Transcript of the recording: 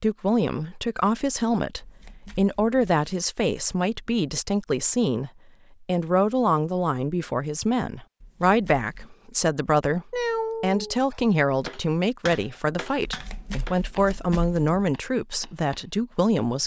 Duke William took off his helmet in order that his face might be distinctly seen, and rode along the line before his men. "Ride back," said the brother, "and tell King Harold to make ready for the fight." It went forth among the Norman troops that Duke William was